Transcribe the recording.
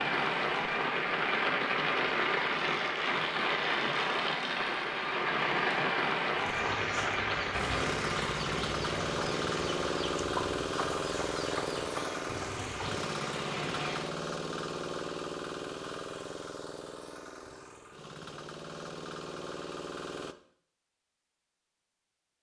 (no speech)